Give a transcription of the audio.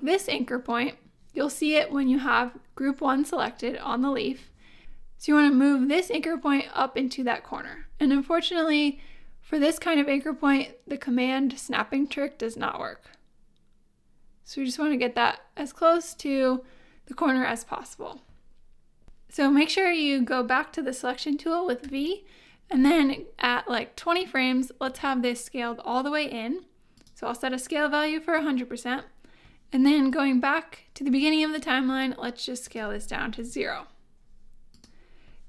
This anchor point, you'll see it when you have group 1 selected on the leaf. So you want to move this anchor point up into that corner. And unfortunately, for this kind of anchor point, the command snapping trick does not work. So we just want to get that as close to the corner as possible. So make sure you go back to the selection tool with V, and then at like 20 frames, let's have this scaled all the way in. So I'll set a scale value for 100%, and then going back to the beginning of the timeline, let's just scale this down to 0.